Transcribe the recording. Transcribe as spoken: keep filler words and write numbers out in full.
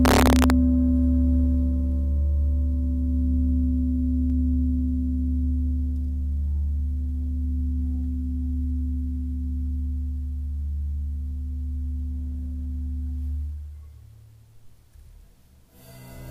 (no speech)